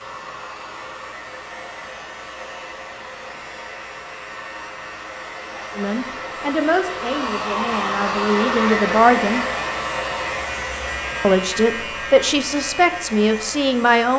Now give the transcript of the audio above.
woman, and a most amiable man, I believe, into the bargain. Acknowledged it, that she suspects me of seeing my own